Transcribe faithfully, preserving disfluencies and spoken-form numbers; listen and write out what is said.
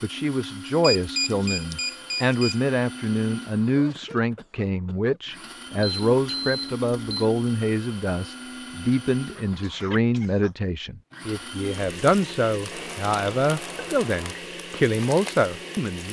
but she was joyous till noon. And with mid-afternoon a new strength came, which, as Rose crept above the golden haze of dust, deepened into serene meditation. If ye have done so, however, till then, kill him also.